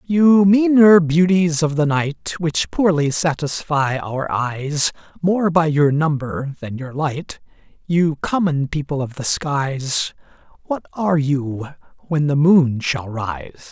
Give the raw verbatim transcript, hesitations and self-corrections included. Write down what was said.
You meaner beauties of the night, which poorly satisfy our eyes, more by your number than your light, you common people of the skies, what are you when the moon shall rise?